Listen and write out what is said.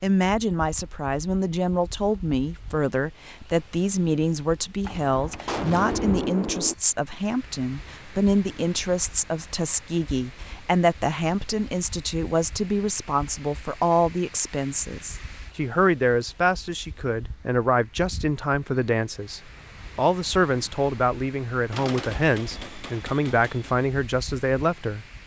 Imagine my surprise when the General told me, further, that these meetings were to be held, not in the interests of Hampton, but in the interests of Tuskegee, and that the Hampton Institute was to be responsible for all the expenses. She hurried there as fast as she could, and arrived just in time for the dances. All the servants told about leaving her at home with the hens, and coming back and finding her just as they had left her.